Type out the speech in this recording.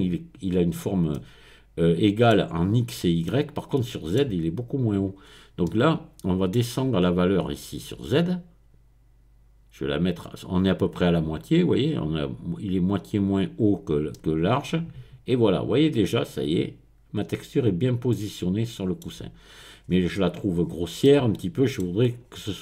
il a une forme égale en x et y, par contre sur z il est beaucoup moins haut. Donc là on va descendre la valeur ici sur z, je vais la mettre, on est à peu près à la moitié, vous voyez, il est moitié moins haut que large, et voilà, vous voyez déjà, ça y est, ma texture est bien positionnée sur le coussin. Mais je la trouve grossière un petit peu, je voudrais que ce soit